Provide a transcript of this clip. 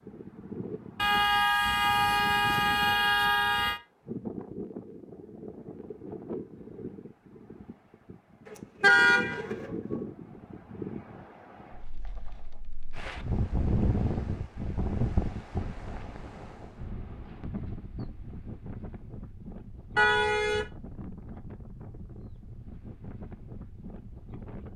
(no speech)